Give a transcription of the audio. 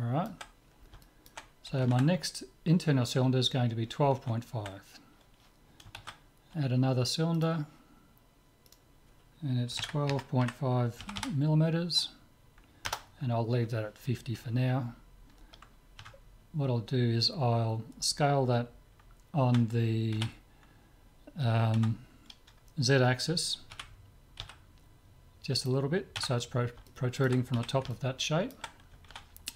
All right. So my next internal cylinder is going to be 12.5. Add another cylinder, and it's 12.5 millimeters, and I'll leave that at 50 for now. What I'll do is I'll scale that on the Z-axis just a little bit, so it's protruding from the top of that shape.